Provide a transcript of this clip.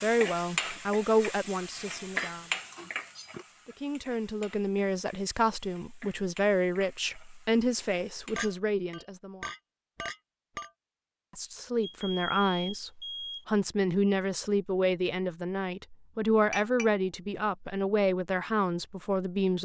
Very well. I will go at once to see Madame. The king turned to look in the mirrors at his costume, which was very rich, and his face, which was radiant as the morning. Sleep from their eyes. Huntsmen who never sleep away the end of the night, but who are ever ready to be up and away with their hounds before the beams